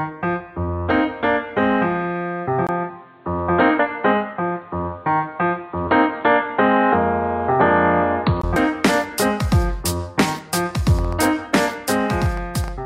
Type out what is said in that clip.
(no speech)